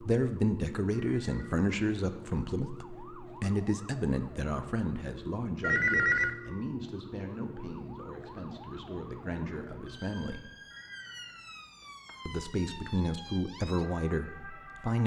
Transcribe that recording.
There have been decorators and furnishers up from Plymouth, and it is evident that our friend has large ideas and means to spare no pains or expense to restore the grandeur of his family. With the space between us grew ever wider,